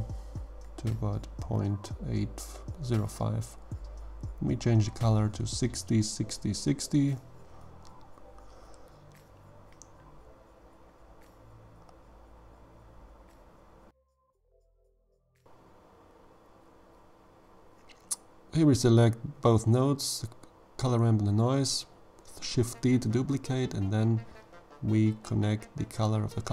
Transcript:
to about 0.805. Let me change the color to 60, 60, 60. Here we select both nodes, the color ramp and the noise, Shift D to duplicate, and then we connect the color of the color